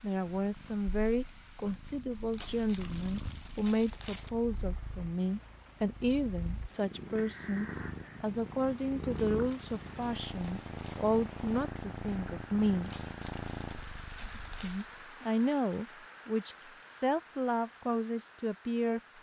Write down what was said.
there were some very considerable gentlemen who made proposals for me, and even such persons as, according to the rules of fashion, ought not to think of me. I know which self-love causes to appear